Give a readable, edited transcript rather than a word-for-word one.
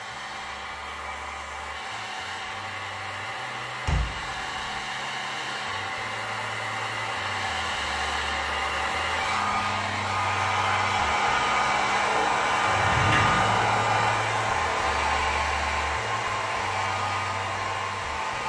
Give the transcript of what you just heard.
(no speech)